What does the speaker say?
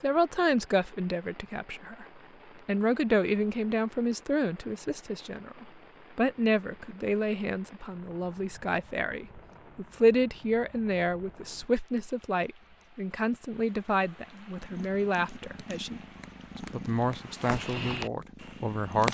Several times Guth endeavored to capture her, and Rokgodo even came down from his throne to assist his general. But never could they lay hands upon the lovely Sky Fairy, who flitted here and there with the swiftness of light, and constantly defied them with her merry laughter as she put the more substantial reward over her heart